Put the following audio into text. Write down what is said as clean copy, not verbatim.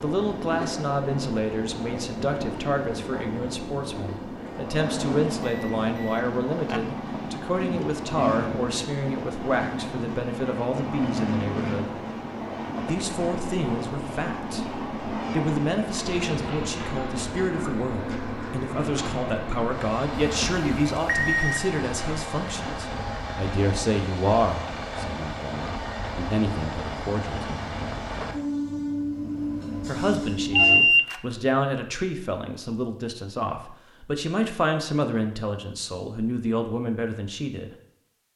The little glass knob insulators made seductive targets for ignorant sportsmen. Attempts to insulate the line wire were limited to coating it with tar or smearing it with wax for the benefit of all the bees in the neighborhood. These 4 things were facts. They were the manifestations of what she called the spirit of the world, and if others called that power God, yet surely these ought to be considered as his functions. I dare say you are, said my father, and anything but a cordial. Her husband, she knew, was down at a tree felling some little distance off, but she might find some other intelligent soul who knew the old woman better than she did.